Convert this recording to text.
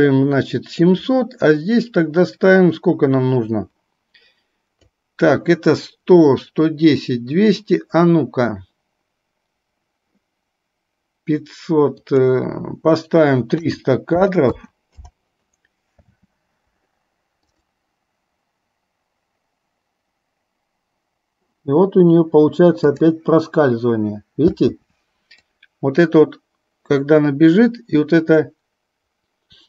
Значит, 700, а здесь тогда ставим, сколько нам нужно. Так, это 100, 110, 200, а ну-ка. 500, поставим 300 кадров. И вот у нее получается опять проскальзывание. Видите? Вот это вот, когда она бежит, и вот это